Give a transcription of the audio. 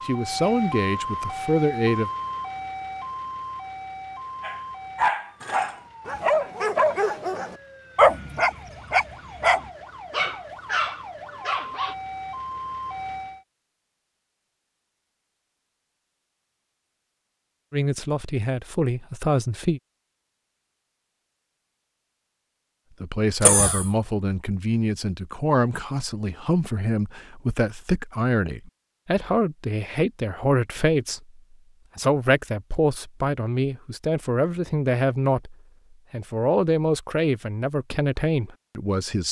He was so engaged with the further aid of its lofty head fully 1,000 feet. The place, however, muffled in convenience and decorum, constantly hummed for him with that thick irony. At heart they hate their horrid fates, and so wreak their poor spite on me, who stand for everything they have not, and for all they most crave and never can attain. It was his